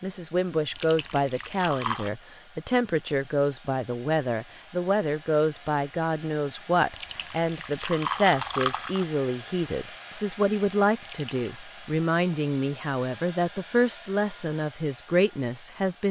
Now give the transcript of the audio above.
Mrs. Wimbush goes by the calendar, the temperature goes by the weather goes by God knows what, and the princess is easily heated. This is what he would like to do, reminding me, however, that the first lesson of his greatness has been